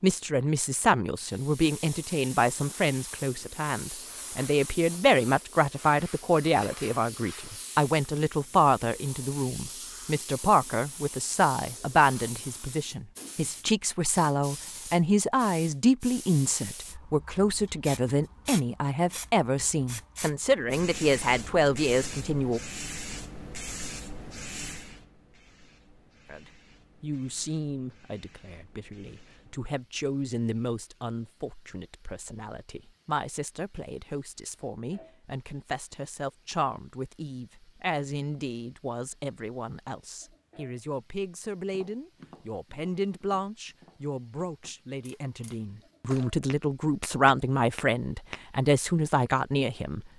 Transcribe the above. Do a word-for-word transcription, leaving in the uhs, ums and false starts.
Mister and Missus Samuelson were being entertained by some friends close at hand, and they appeared very much gratified at the cordiality of our greeting. I went a little farther into the room. Mister Parker, with a sigh, abandoned his position. His cheeks were sallow, and his eyes, deeply inset, were closer together than any I have ever seen. Considering that he has had twelve years continual... You seem, I declared bitterly, to have chosen the most unfortunate personality. My sister played hostess for me, and confessed herself charmed with Eve, as indeed was everyone else. Here is your pig, Sir Bladen, your pendant, Blanche, your brooch, Lady Enterdean. Room to the little group surrounding my friend, and as soon as I got near him,